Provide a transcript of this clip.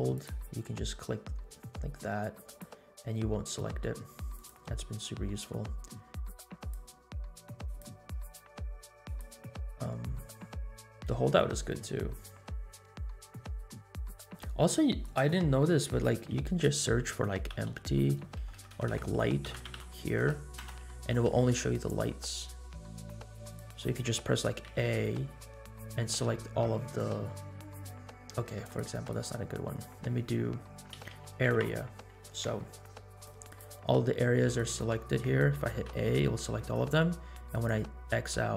you can just click like that and you won't select it. That's been super useful. The holdout is good too. Also, I didn't know this, but like you can just search for like empty or like light here, and it will only show you the lights. So if you just press like A and select all of the, okay, for example, that's not a good one. Let me do area. So all the areas are selected here. If I hit A, it will select all of them. And when I X out,